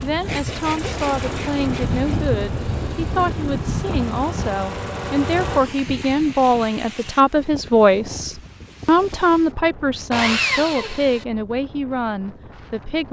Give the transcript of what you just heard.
Then as Tom saw that playing did no good, he thought he would sing also, and therefore he began bawling at the top of his voice: "Tom, Tom, the piper's son, stole a pig, and away he run. The pig